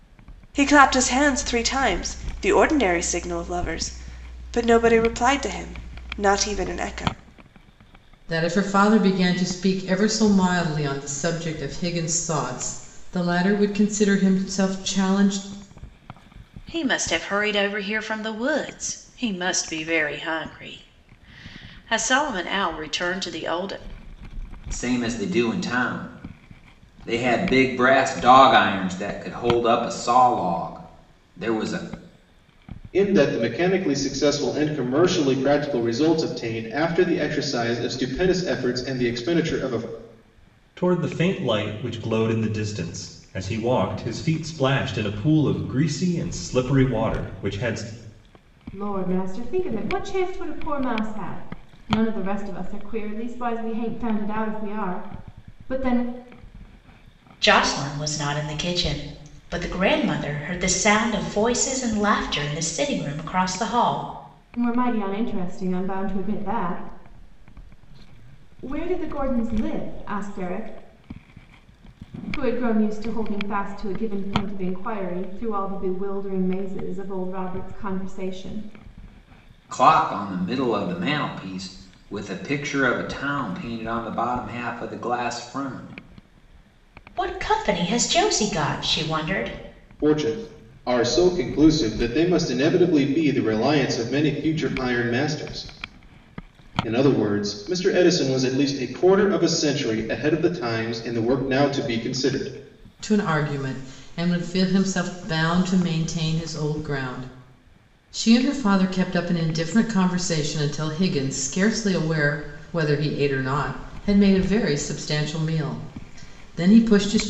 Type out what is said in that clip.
He clapped his hands 3 times, the ordinary signal of lovers, but nobody replied to him, not even an echo. That if her father began to speak ever so mildly on the subject of Higgins' thoughts, the latter would consider himself challenged. He must have hurried over here from the woods. He must be very hungry. As Solomon Owl returned to the old... Same as they do in town. They had big brass dog irons that could hold up a saw log. There was a... In that the mechanically successful and commercially practical results obtained after the exercise of stupendous efforts and the expenditure of a... Toward the faint light which glowed in the distance. As he walked, his feet splashed in a pool of greasy and slippery water, which had... Lord, master, think of it. What chance would a poor mouse have? None of the rest of us are queer, leastwise we hain't found it out if we are. But then... Jocelyn was not in the kitchen, but the grandmother heard the sound of voices and laughter in the sitting room across the hall. We're mighty uninteresting, I'm bound to admit that. Where did the Gordons live? Asked Eric, who had grown used to holding fast to a given point of inquiry through all the bewildering mazes of old Robert's conversation. Clock on the middle of the mantelpiece with a picture of a town painted on the bottom half of the glass front. What company has Josie got, she wondered. Fortunes are so conclusive that they must inevitably be the reliance of many future iron masters. In other words, Mr. Edison was at least a quarter of a century ahead of the times in the work now to be considered. To an argument, and would feel himself bound to maintain his old ground. She and her father kept up an indifferent conversation until Higgins, scarcely aware whether he ate or not, had made a very substantial meal. Then he pushed his